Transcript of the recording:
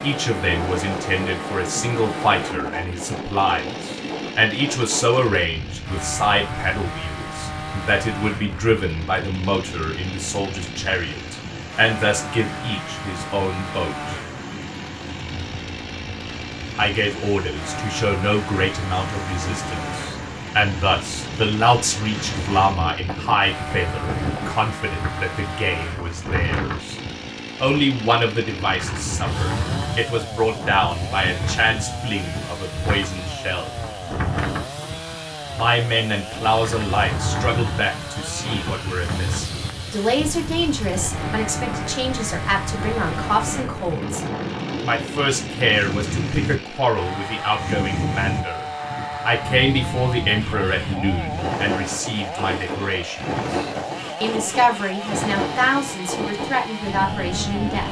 Each of them was intended for a single fighter and his supplies, and each was so arranged with side paddle wheels that it would be driven by the motor in the soldier's chariot, and thus give each his own boat. I gave orders to show no great amount of resistance, and thus the louts reached Vlama in high feather, confident that the game was theirs. Only one of the devices suffered. It was brought down by a chance fling of a poisoned shell. My men and Klaus alike struggled back to see what were amiss. Delays are dangerous. Unexpected changes are apt to bring on coughs and colds. My first care was to pick a quarrel with the outgoing commander. I came before the Emperor at noon and received my decorations. In Discovery has now thousands who were threatened with Operation Death.